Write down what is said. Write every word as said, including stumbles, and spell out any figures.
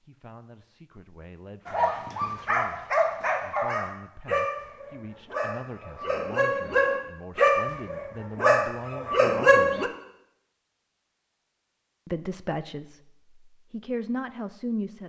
He found that a secret way led from it into this world, and following the path, he reached another castle, larger and more splendid than the one belonging to the robbers. The dispatches. He cares not how soon you set